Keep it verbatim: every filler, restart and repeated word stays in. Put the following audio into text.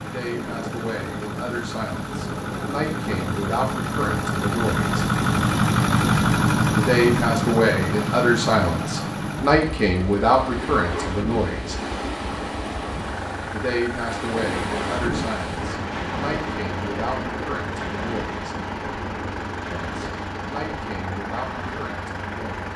The day passed away in utter silence. Night came without recurrence of the noise. The day passed away in utter silence. Night came without recurrence of the noise. The day passed away in utter silence. Night came without recurrence of the noise. Night came without recurrence of the noise.